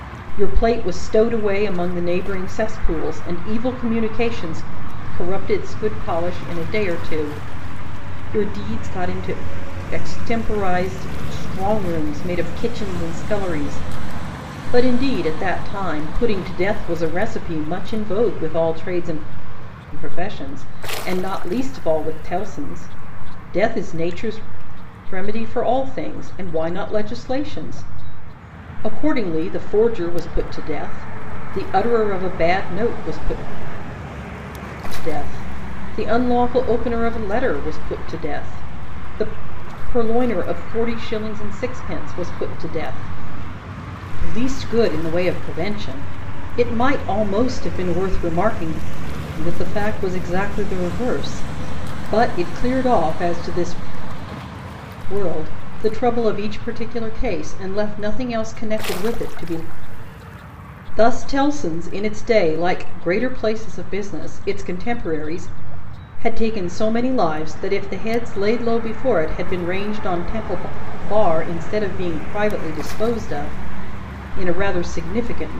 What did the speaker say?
Your plate was stowed away among the neighboring cesspools, and evil communications corrupted its good polish in a day or two. Your deeds got into extemporized strong rooms made of kitchens and sculleries. But indeed, at that time, putting to death was a recipe much in vogue with all trades and professions, and not least of all with Tellson's. Death is nature's remedy for all things, and why not legislation's? Accordingly, the forger was put to death. The utterer of a bad note was put to death. The unlawful opener of a letter was put to death. The purloiner of 40 shillings and 6pence was put to death. The least good in the way of prevention. It might almost have been worth remarking that the fact was exactly the reverse, but it cleared off as to this world the trouble of each particular case, and left nothing else connected with it to be. Thus Tellson's, in its day, like greater places of business, its contemporaries, had taken so many lives that if the heads laid low before it had been ranged on Temple Bar instead of being privately disposed of, in a rather significant